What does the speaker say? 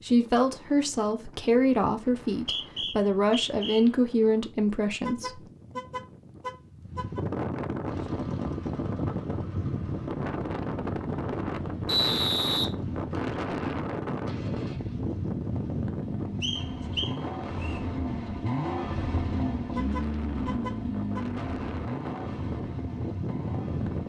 She felt herself carried off her feet by the rush of incoherent impressions.